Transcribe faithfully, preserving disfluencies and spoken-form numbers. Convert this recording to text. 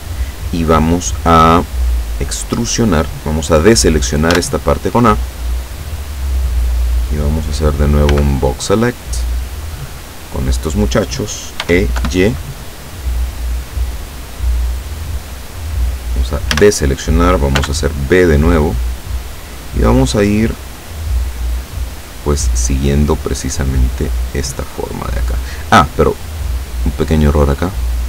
y vamos a extrusionar, vamos a deseleccionar esta parte con A y vamos a hacer de nuevo un box select con estos muchachos, E, Y. Vamos a deseleccionar, vamos a hacer B de nuevo y vamos a ir pues siguiendo precisamente esta forma de acá. Ah, pero un pequeño error acá,